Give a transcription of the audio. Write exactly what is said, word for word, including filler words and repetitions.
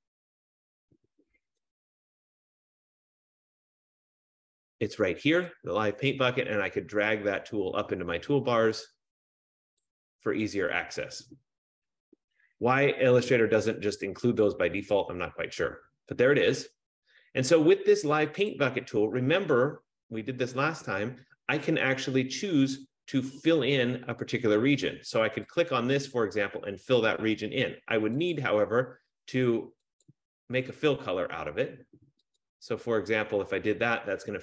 It's right here, the live paint bucket, and I could drag that tool up into my toolbars for easier access. Why Illustrator doesn't just include those by default, I'm not quite sure, but there it is. And so with this live paint bucket tool, remember, we did this last time, I can actually choose to fill in a particular region. So I could click on this, for example, and fill that region in. I would need, however, to make a fill color out of it. So for example, if I did that, that's going to